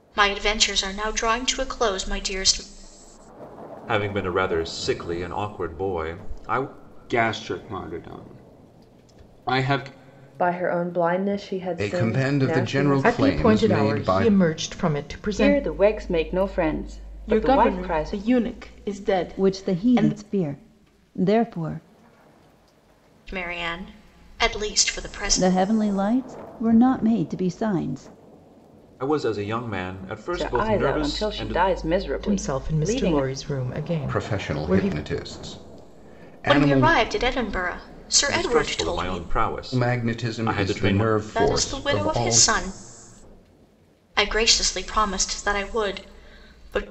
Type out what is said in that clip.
My adventures are now drawing to a close, my dearest. Having been a rather sickly and awkward boy, Gastric martyrdom. By her own blindness, she had sinned. A command of the general claims made by... At the appointed hour, he emerged from it to present... Here the Whigs make no friends. Your governor, the eunuch, is dead. Which the heathens fear. Therefore... Marianne, at least for the present. The heavenly lights were not made to be signs. I was, as a young man, at first both nervous until she dies miserably. Himself in Mr. Lorry's room again. Professional hypnotists. When we arrived at Edinburgh, Sir Edward told me my own prowess. Magnetism is the nerve force. That is the widow of his son. I graciously promised that I would,